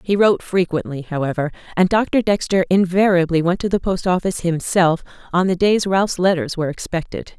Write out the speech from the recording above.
He wrote frequently, however, and Dr. Dexter invariably went to the post office himself on the days Ralph's letters were expected.